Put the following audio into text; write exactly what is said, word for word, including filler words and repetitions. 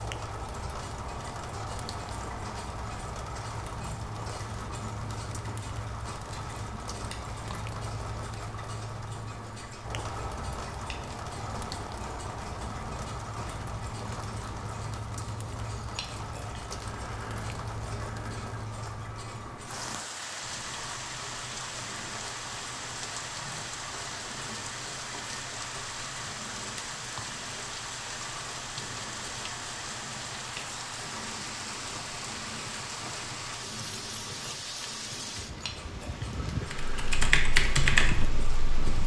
(no speech)